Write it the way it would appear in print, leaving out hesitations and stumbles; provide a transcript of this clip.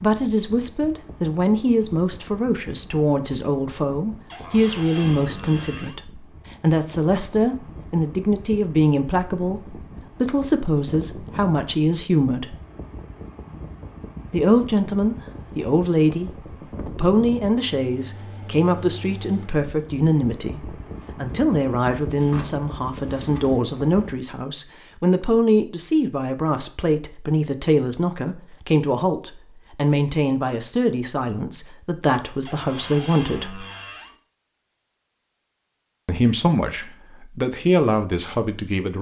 But it is whispered that when he is most ferocious towards his old foe, he is really most considerate, and that Sir Leicester, in the dignity of being implacable, little supposes how much he is humoured. The old gentleman, the old lady, the pony and the chaise came up the street in perfect unanimity, until they arrived within some 6 doors of the notary's house, when the pony, deceived by a brass plate beneath a tailor's knocker, came to a halt, and maintained by a sturdy silence that that was the house they wanted. Him so much that he allowed this hobby to give a